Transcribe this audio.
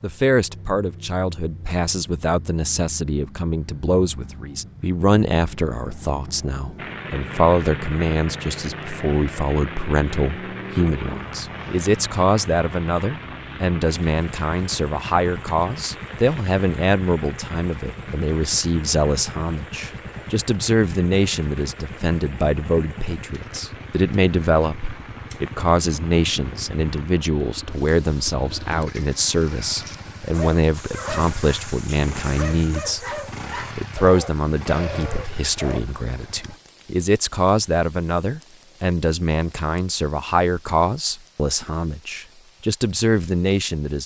The fairest part of childhood passes without the necessity of coming to blows with reason. We run after our thoughts now, and follow their commands just as before we followed parental, human ones. Is its cause that of another? And does mankind serve a higher cause? They'll have an admirable time of it when they receive zealous homage. Just observe the nation that is defended by devoted patriots. That it may develop, it causes nations and individuals to wear themselves out in its service, and when they have accomplished what mankind needs, it throws them on the dung heap of history and gratitude. Is its cause that of another? And does mankind serve a higher cause? Less homage. Just observe the nation that is